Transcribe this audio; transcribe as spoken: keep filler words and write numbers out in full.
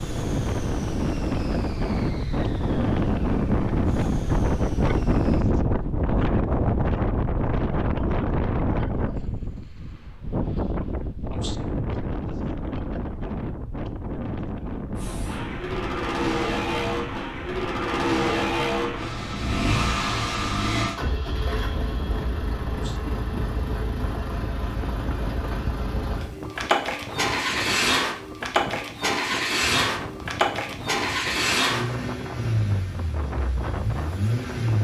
(no speech)